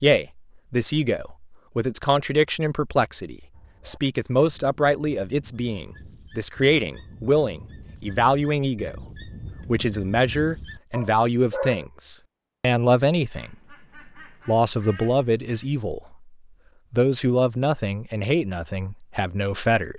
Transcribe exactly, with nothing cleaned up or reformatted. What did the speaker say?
Yea, this ego, with its contradiction and perplexity, speaketh most uprightly of its being, this creating, willing, evaluating ego, which is the measure and value of things. And love anything. Loss of the beloved is evil. Those who love nothing and hate nothing have no fetters.